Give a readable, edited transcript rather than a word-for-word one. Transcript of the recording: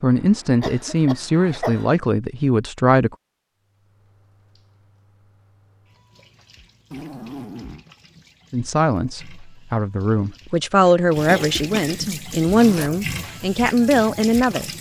For an instant, it seemed seriously likely that he would stride across. In silence, out of the room. Which followed her wherever she went, in one room, and Cap'n Bill in another.